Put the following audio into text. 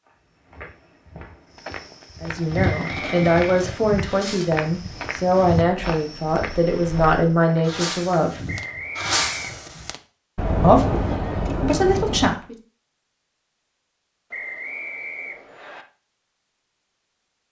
as you know, and I was 24 then, so I naturally thought that it was not in my nature to love. Love was a little chat.